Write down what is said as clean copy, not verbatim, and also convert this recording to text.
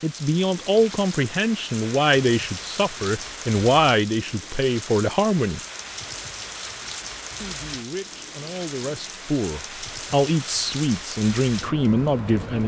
It's beyond all comprehension why they should suffer and why they should pay for the harmony. To be rich and all the rest poor. I'll eat sweets and drink cream and not give any